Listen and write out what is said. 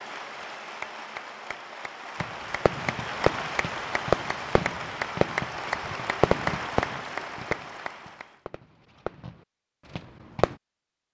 (no speech)